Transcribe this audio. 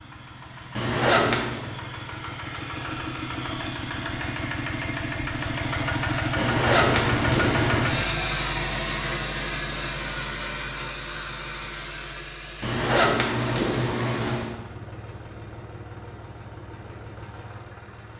(no speech)